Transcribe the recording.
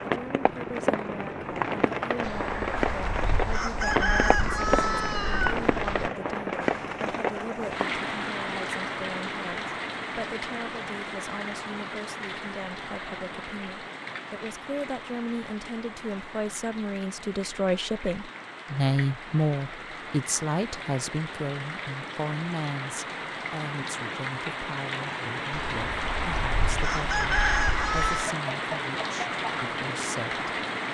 During Hurdles in America and the pre-American era argued that American citizens had been daily wronged at the Tingle Lights into their own hands, but the terrible deed was almost universally condemned by public opinion. It was clear that Germany intended to employ submarines to destroy shipping. Nay, more. Its light has been thrown on foreign lands, and its regenerative power will uplift perhaps the government as a sign for which it was set.